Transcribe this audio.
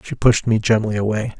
She pushed me gently away.